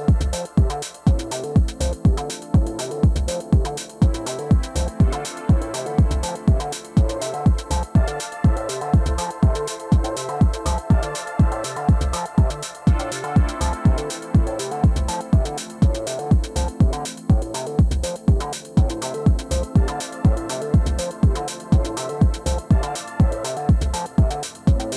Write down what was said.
(no speech)